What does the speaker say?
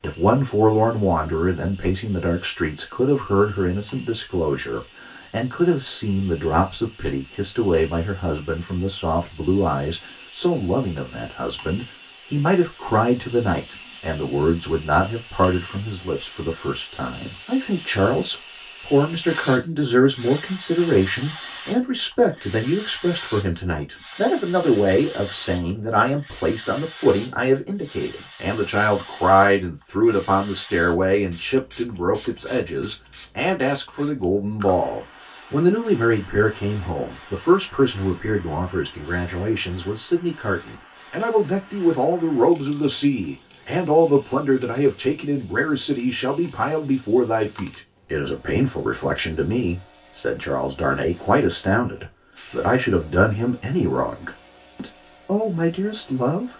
If one forlorn wanderer then pacing the dark streets could have heard her innocent disclosure, and could have seen the drops of pity kissed away by her husband from the soft blue eyes so loving of that husband, he might have cried to the night, and the words would not have parted from his lips for the first time. I think, Charles, poor Mr. Carton deserves more consideration and respect than you expressed for him tonight. That is another way of saying that I am placed on the footing I have indicated. And the child cried and threw it upon the stairway and chipped and broke its edges, and asked for the golden ball. When the newly married pair came home, the first person who appeared to offer his congratulations was Sidney Carton. "And I will deck thee with all the robes of the sea, and all the plunder that I have taken in rare cities shall be piled before thy feet." "It is a painful reflection to me," said Charles Darnay, quite astounded, "that I should have done him any wrong." "Oh, my dearest love,"